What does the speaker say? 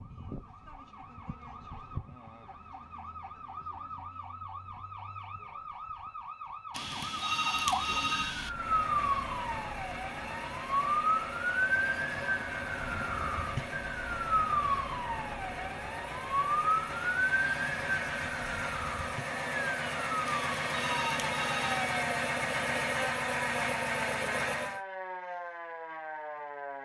(no speech)